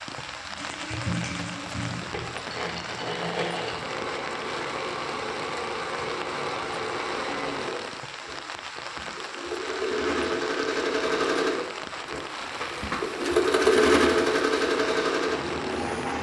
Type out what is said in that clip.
(no speech)